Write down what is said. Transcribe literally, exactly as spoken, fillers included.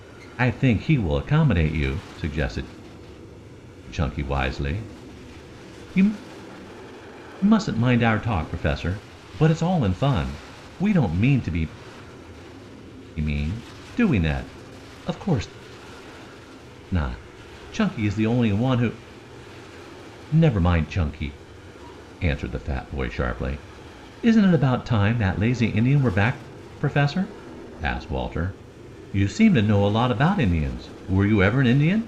"I think he will accommodate you," suggested Chunky wisely. "You mustn't mind our talk, Professor. But it's all in fun. We don't mean to be " "You mean, do we, Ned?" "Of course not. Chunky is the only one who " "Never mind Chunky," answered the fat boy sharply. "Isn't it about time that lazy Indian were back, Professor?" asked Walter. "You seem to know a lot about Indians. Were you ever an Indian?"